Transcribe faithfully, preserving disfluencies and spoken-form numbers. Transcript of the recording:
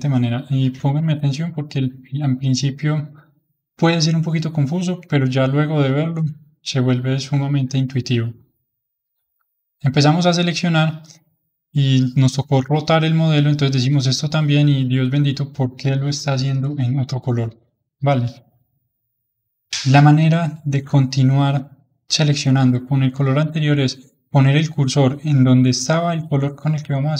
De manera, y pónganme atención porque el, al principio puede ser un poquito confuso, pero ya luego de verlo se vuelve sumamente intuitivo. Empezamos a seleccionar y nos tocó rotar el modelo, entonces decimos esto también y Dios bendito, ¿por qué lo está haciendo en otro color? Vale. La manera de continuar seleccionando con el color anterior es poner el cursor en donde estaba el color con el que vamos a